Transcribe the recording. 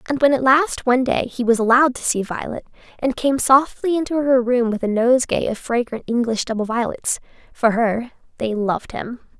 And when at last one day he was allowed to see Violet, and came softly into her room with a nosegay of fragrant English double violets, for her, they loved him.